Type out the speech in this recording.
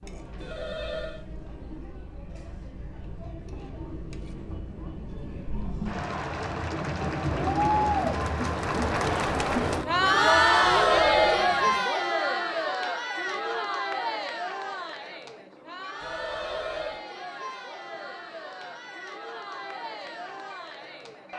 (no speech)